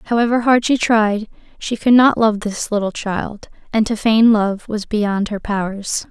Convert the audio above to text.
However hard she tried, she could not love this little child, and to feign love was beyond her powers.